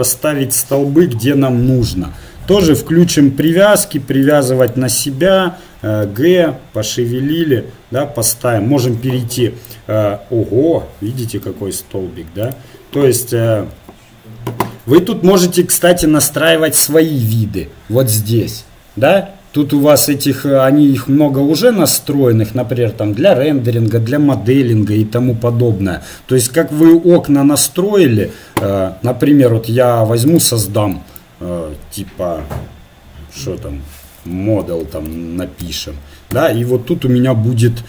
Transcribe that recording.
Ставить столбы, где нам нужно. Тоже включим привязки, привязывать на себя. Г, пошевелили, да, поставим. Можем перейти. Ого, видите, какой столбик, да? То есть вы тут можете, кстати, настраивать свои виды. Вот здесь, да? Тут у вас их много уже настроенных, например, там для рендеринга, для моделинга и тому подобное. То есть, как вы окна настроили, например, вот я возьму, создам, типа, что там, модел там напишем, да, и вот тут у меня будет